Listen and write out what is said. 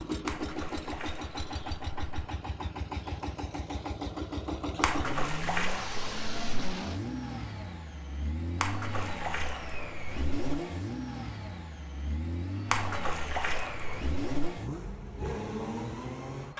(no speech)